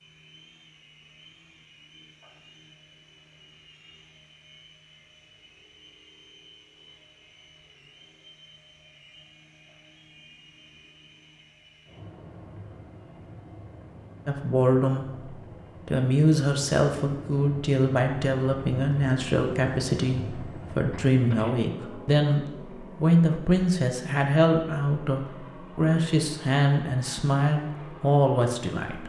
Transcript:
Of boredom to amuse herself for good deal by developing a natural capacity for dreaming awake. Then, when the princess had held out a gracious hand and smiled, all was delight.